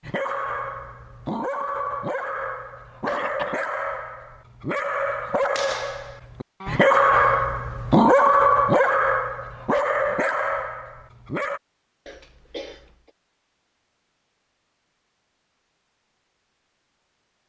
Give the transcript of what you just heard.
(no speech)